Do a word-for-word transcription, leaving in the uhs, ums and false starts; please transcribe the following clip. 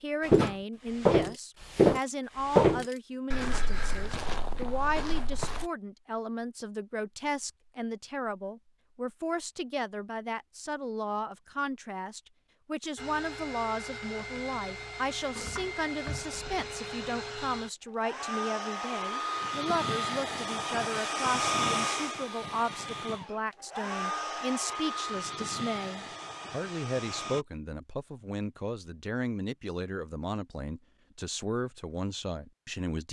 Here again, in this, as in all other human instances, the widely discordant elements of the grotesque and the terrible were forced together by that subtle law of contrast, which is one of the laws of mortal life. I shall sink under the suspense if you don't promise to write to me every day. The lovers looked at each other across the insuperable obstacle of Blackstone in speechless dismay. Hardly had he spoken than a puff of wind caused the daring manipulator of the monoplane to swerve to one side, and it was